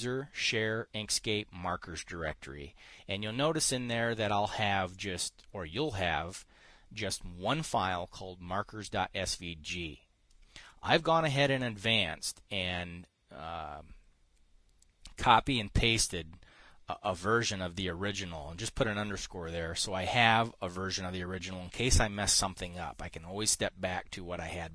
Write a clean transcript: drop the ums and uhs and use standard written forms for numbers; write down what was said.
user share Inkscape markers directory, and you'll notice in there that you'll have just one file called markers.svg. I've gone ahead and advanced and copy and pasted a version of the original and just put an underscore there, so I have a version of the original in case I mess something up. I can always step back to what I had